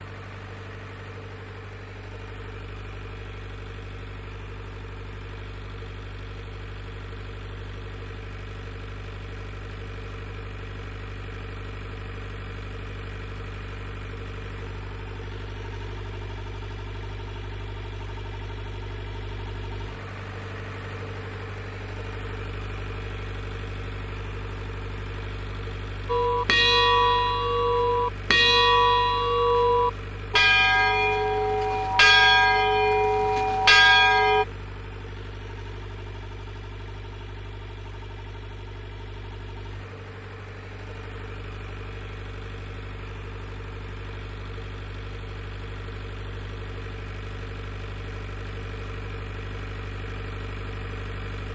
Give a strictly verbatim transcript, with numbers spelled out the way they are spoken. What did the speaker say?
(no speech)